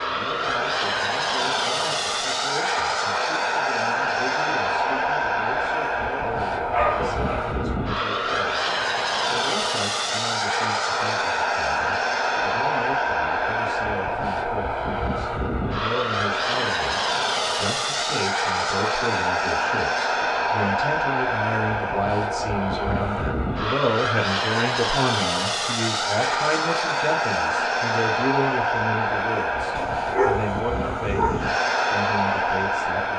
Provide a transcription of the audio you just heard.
Were intent on admiring the wild scenes around them. Below had enjoined upon him to use all kindness and gentleness in their dealing with the men of the woods, for they more obeyed him than whom the fates left.